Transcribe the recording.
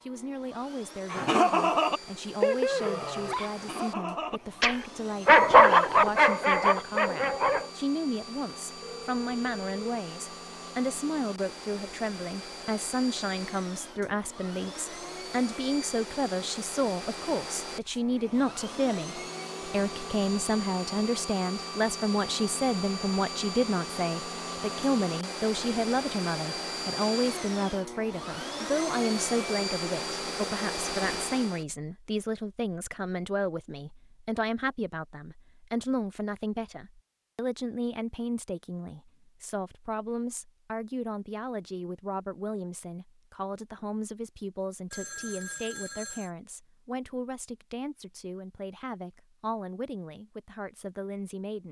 She was nearly always there with him, and she always showed that she was glad to see him, with the frank delight of a child watching for a dear comrade. She knew me at once, from my manner and ways, and a smile broke through her trembling, as sunshine comes through aspen leaves. And being so clever, she saw, of course, that she needed not to fear me. Eric came somehow to understand, less from what she said than from what she did not say, that Kilmeny, though she had loved her mother, had always been rather afraid of her. Though I am so blank of wit, or perhaps for that same reason, these little things come and dwell with me, and I am happy about them, and long for nothing better. Diligently and painstakingly, solved problems, argued on theology with Robert Williamson, called at the homes of his pupils and took tea in state with their parents, went to a rustic dance or two and played havoc, all unwittingly, with the hearts of the Lindsay maidens.